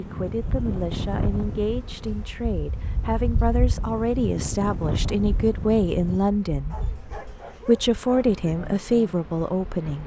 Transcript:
He quitted the militia and engaged in trade, having brothers already established in a good way in London, which afforded him a favourable opening.